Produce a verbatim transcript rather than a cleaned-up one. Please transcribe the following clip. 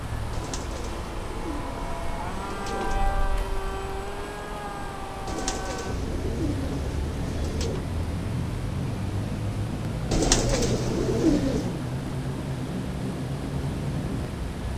(no speech)